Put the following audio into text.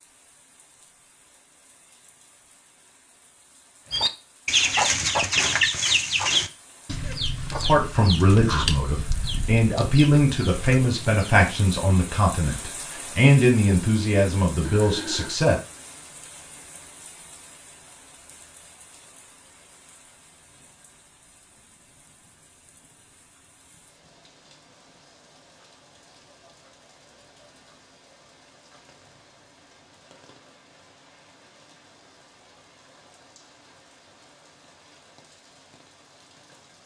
Apart from religious motive, and appealing to the famous benefactions on the continent, and in the enthusiasm of the bill's success,